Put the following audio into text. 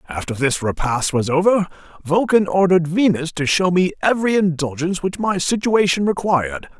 After this repast was over, Vulcan ordered Venus to show me every indulgence which my situation required.